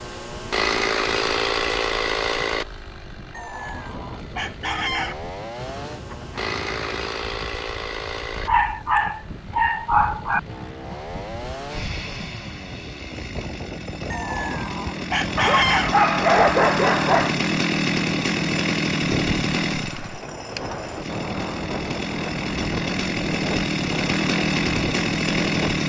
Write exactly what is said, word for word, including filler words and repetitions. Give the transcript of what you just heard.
(no speech)